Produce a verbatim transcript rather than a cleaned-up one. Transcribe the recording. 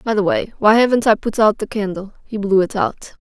By the way, why haven't I put out the candle? He blew it out.